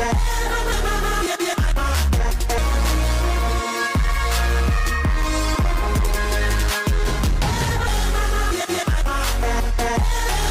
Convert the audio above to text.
(no speech)